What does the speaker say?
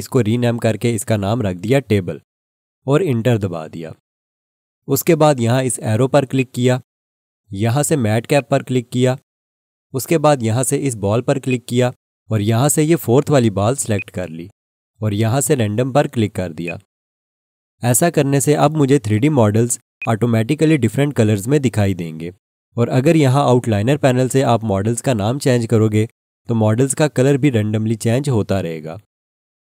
इसको रीनेम करके इसका नाम रख दिया टेबल और इंटर दबा दिया। उसके बाद यहाँ इस एरो पर क्लिक किया, यहाँ से मैटकैप पर क्लिक किया, उसके बाद यहाँ से इस बॉल पर क्लिक किया और यहाँ से ये 4th वाली बॉल सेलेक्ट कर ली और यहाँ से रैंडम पर क्लिक कर दिया। ऐसा करने से अब मुझे 3D models automatically different colours में दिखाई देंगे। और अगर यहाँ आउटलाइनर पैनल से आप मॉडल्स का नाम चेंज करोगे तो मॉडल्स का कलर भी रैंडमली चेंज होता रहेगा।